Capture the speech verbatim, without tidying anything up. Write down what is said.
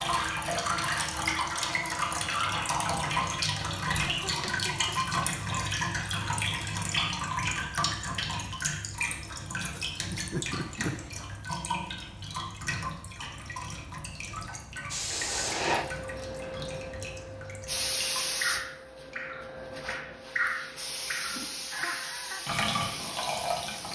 (no speech)